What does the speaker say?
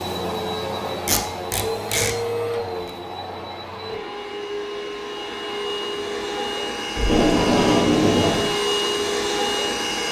(no speech)